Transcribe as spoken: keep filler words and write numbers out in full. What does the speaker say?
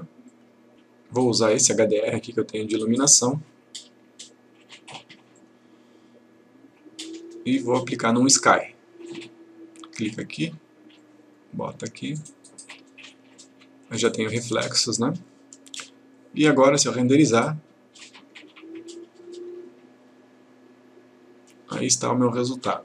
Vou usar esse H D R aqui que eu tenho de iluminação. E vou aplicar num Sky. Clica aqui, bota aqui. Eu já tenho reflexos, né? E agora, se eu renderizar, aí está o meu resultado.